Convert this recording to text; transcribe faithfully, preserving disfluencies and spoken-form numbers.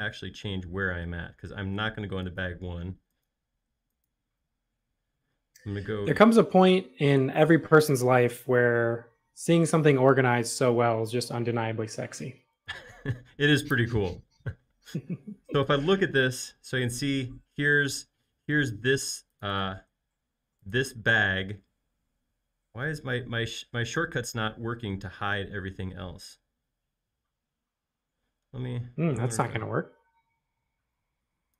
actually change where I'm at, because I'm not going to go into bag one. I'm going to go. There comes a point in every person's life where seeing something organized so well is just undeniably sexy. It is pretty cool. So if I look at this, so you can see here's here's this uh, this bag. Why is my my my shortcut's not working to hide everything else? Let me. Mm, that's not going to work.